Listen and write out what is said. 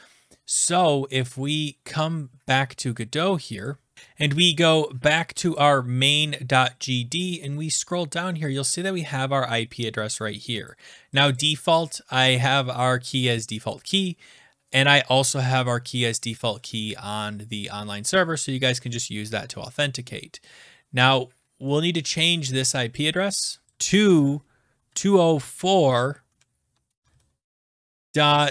So if we come back to Godot here and we go back to our main.gd and we scroll down here, you'll see that we have our IP address right here. Now default, I have our key as default key, and I also have our key as default key on the online server, so you guys can just use that to authenticate. Now we'll need to change this IP address to 204.0.